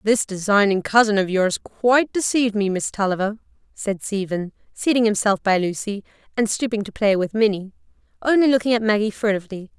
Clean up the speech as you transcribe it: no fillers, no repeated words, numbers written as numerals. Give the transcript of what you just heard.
"This designing cousin of yours quite deceived me, Miss Tulliver," said Stephen, seating himself by Lucy and stooping to play with Minnie, only looking at Maggie furtively.